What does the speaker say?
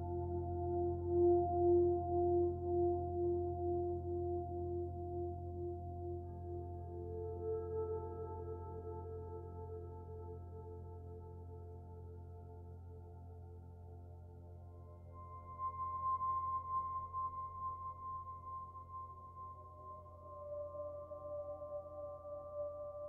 (no speech)